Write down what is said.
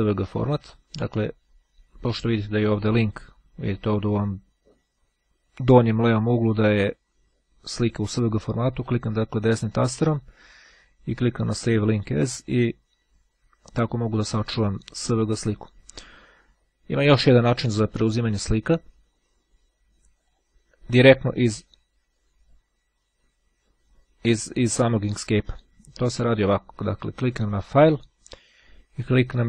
SVG format. Dakle, pošto vidite da je ovdje link, vidite ovdje u ovom donjem levom uglu da je slika u SVG formatu, klikam dakle desnim tasterom i klikam na Save Link As i tako mogu da sačuvam SVG sliku. Ima još jedan način za preuzimanje slika. Direktno iz samog Inkscape. To se radi ovako, dakle kliknem na File i kliknem